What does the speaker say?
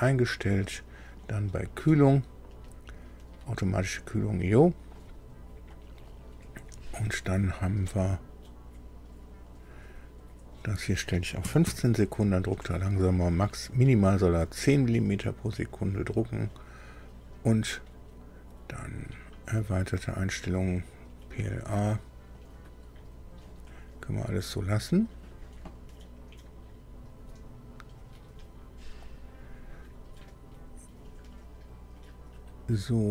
eingestellt. Dann bei Kühlung, automatische Kühlung, jo. Und dann haben wir das hier, stelle ich auf 15 Sekunden, dann druckt er langsamer. Minimal soll er 10 mm pro Sekunde drucken. Und dann erweiterte Einstellungen, PLA. Können wir alles so lassen. So.